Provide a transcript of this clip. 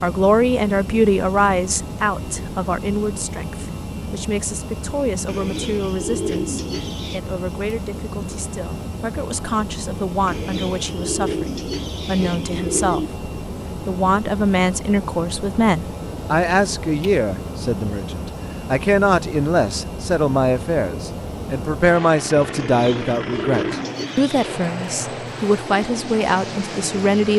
Our glory and our beauty arise out of our inward strength, which makes us victorious over material resistance and over greater difficulty still. Margaret was conscious of the want under which he was suffering, unknown to himself, the want of a man's intercourse with men. "I ask a year," said the merchant. "I cannot, in less, settle my affairs, and prepare myself to die without regret." Through that furnace, he would fight his way out into the serenity